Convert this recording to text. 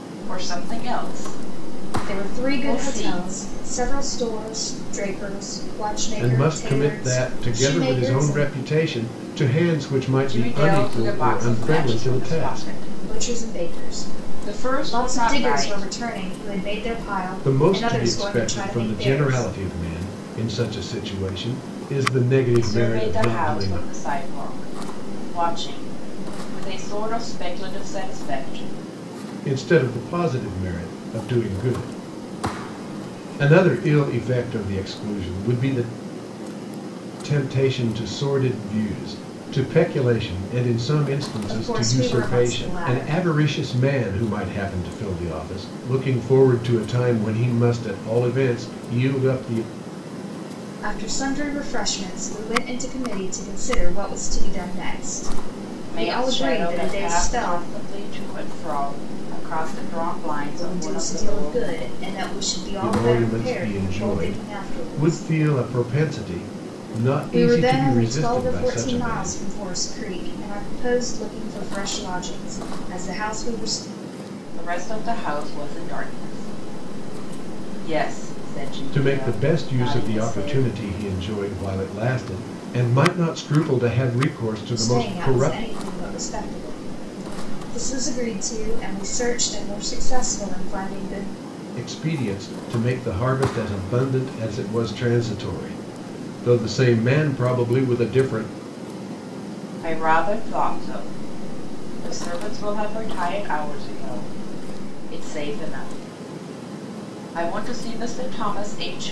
or something else. There were 3 good hotels, several stores, drapers, watchmakers, and must commit that, together with his own reputation, to hands which might be unequal or unfriendly to the task. Butchers and bakers. The first lots of diggers were returning who had made their pile. The most to be expected from the generality of men in such a situation is the negative merit of not doing it. From the sidewalk, watching, with a sort of speculative satisfaction, instead of the positive merit of doing good. Another ill effect of the exclusion would be the temptation to sordid views, to peculation, and in some instances to usurpation. An avaricious man who might happen to fill the office, looking forward to a time when he must at all events yield up the... After sundry refreshments, we went into committee to consider what was to be done next. We all agreed that a day's spell to and fro across the drawn lines would do us a deal of good, and that we should be all better prepared for thinking afterwards. Would feel a propensity not easy to be resisted by such a man. We were then only 12 or 14 miles from Forest Creek, and I proposed looking for fresh lodgings, as the house we were... The rest of the house was in darkness. Yes, said Jim. To make the best use of the opportunity he enjoyed while it lasted, and might not scruple to have recourse to the most corrupt... This was agreed to, and we searched and were successful in finding good expedients to make the harvest as abundant as it was transitory, though the same man probably with a different... I rather thought so. The servants will have retired hours ago. It's safe enough. I want to see Mr. Thomas H.